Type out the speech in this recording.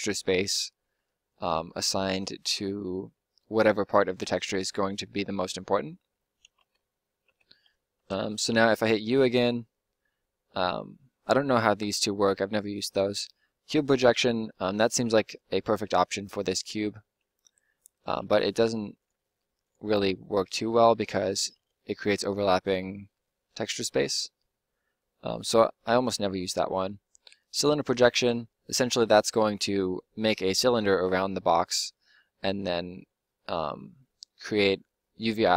texture space assigned to whatever part of the texture is going to be the most important. So now if I hit U again, I don't know how these two work, I've never used those. Cube projection, that seems like a perfect option for this cube, but it doesn't really work too well because it creates overlapping texture space. So I almost never use that one. Cylinder projection, essentially that's going to make a cylinder around the box and then create UV